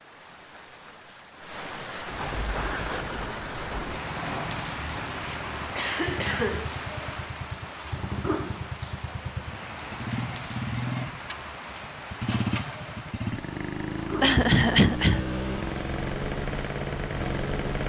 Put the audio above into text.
(no speech)